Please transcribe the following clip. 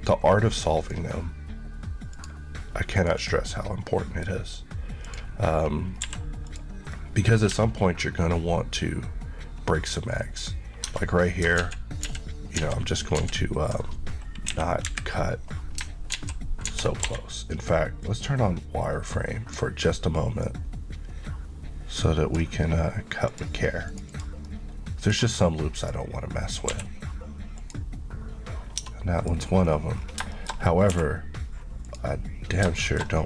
The art of solving them, I cannot stress how important it is. Because at some point you're going to want to break some eggs. Like right here, you know, I'm just going to not cut so close. In fact, let's turn on wireframe for just a moment so that we can cut with care. There's just some loops I don't want to mess with. And that one's one of them. However, I damn sure don't